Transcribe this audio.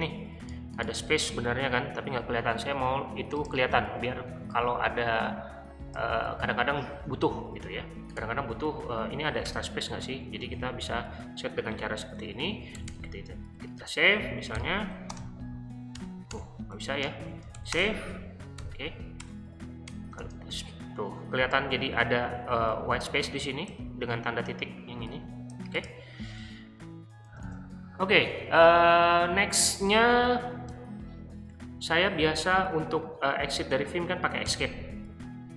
Nih ada space sebenarnya kan, tapi nggak kelihatan. Saya mau itu kelihatan biar kalau ada kadang-kadang butuh gitu ya. Kadang-kadang butuh ini ada extra space nggak sih? Jadi kita bisa set dengan cara seperti ini. Kita save misalnya. Nggak bisa ya. Save. Oke. Tuh kelihatan jadi ada white space di sini dengan tanda titik yang ini. Oke, nextnya saya biasa untuk exit dari film kan pakai escape.